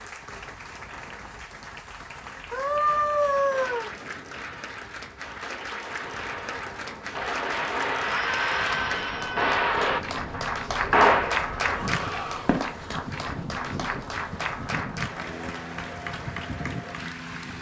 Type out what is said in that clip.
(no speech)